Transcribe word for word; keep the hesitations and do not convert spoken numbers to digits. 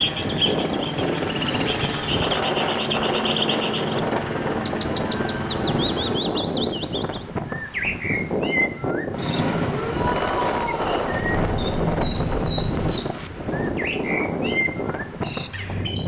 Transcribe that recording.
(no speech)